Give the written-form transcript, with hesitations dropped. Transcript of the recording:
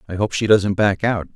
I hope she doesn't back out.